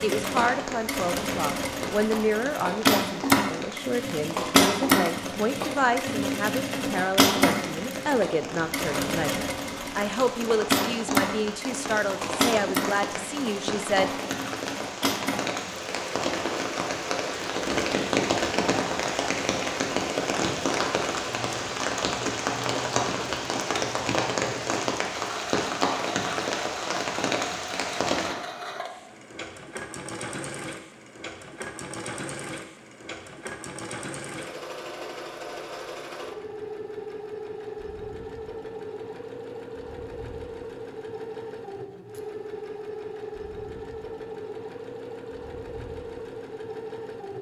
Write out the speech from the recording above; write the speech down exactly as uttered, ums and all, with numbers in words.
It was hard upon twelve o'clock when the mirror on the dressing table assured him that he was at length point device in the habit of caroling gentleman's elegant nocturnal night. "I hope you will excuse my being too startled to say I was glad to see you," she said.